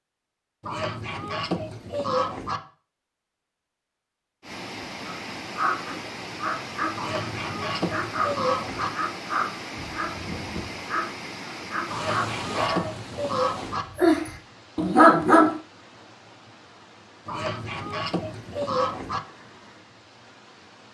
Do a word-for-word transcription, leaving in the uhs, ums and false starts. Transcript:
(no speech)